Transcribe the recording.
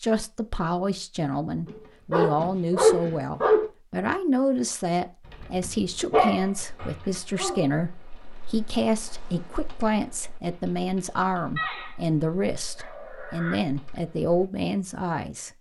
just the polished gentleman we all knew so well. But I noticed that as he shook hands with Mr. Skinner, he cast a quick glance at the man's arm and the wrist, and then at the old man's eyes.